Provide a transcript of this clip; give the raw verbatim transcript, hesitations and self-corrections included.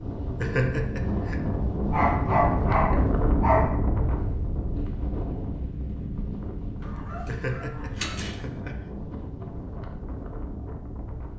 (no speech)